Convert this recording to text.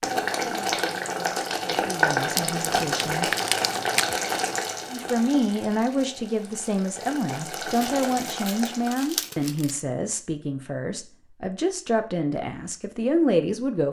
For me, and I wish to give the same as Ellen. Don't I want change, ma'am? And he says, speaking first, I've just dropped in to ask if the young ladies would go